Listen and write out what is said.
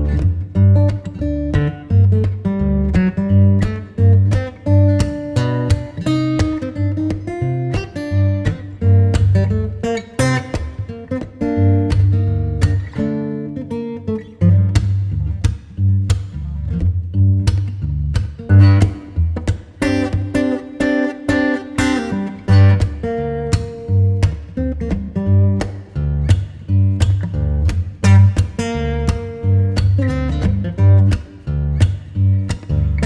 (no speech)